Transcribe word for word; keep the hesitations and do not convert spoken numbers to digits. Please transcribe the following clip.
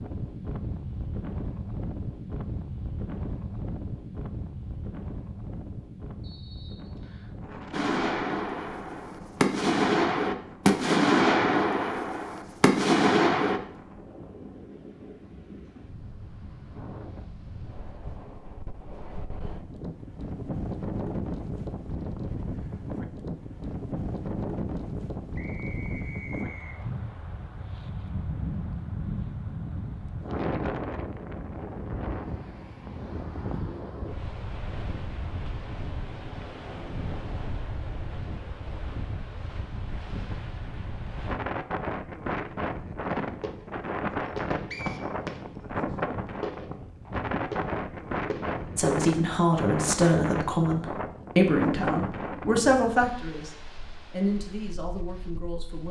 So it was even harder and sterner than common. Neighbouring town were several factories, and into these all the working girls from